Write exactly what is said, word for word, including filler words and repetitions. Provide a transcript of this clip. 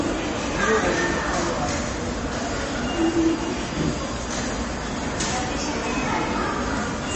(no speech)